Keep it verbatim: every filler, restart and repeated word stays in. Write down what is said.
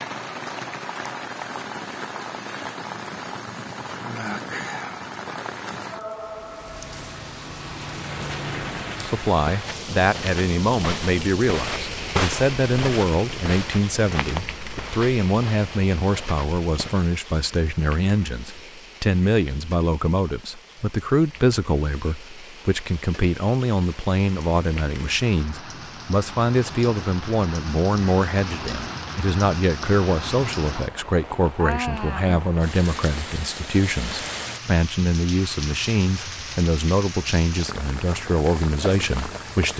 Fly that at any moment may be realized. It is said that in the world in eighteen seventy, three and one half million horsepower was furnished by stationary engines, ten millions by locomotives. With the crude physical labor, which can compete only on the plane of automatic machines, must find its field of employment more and more hedged in. It is not yet clear what social effects great corporations will have on our democratic institutions. Expansion in the use of machines and those notable changes in industrial organization which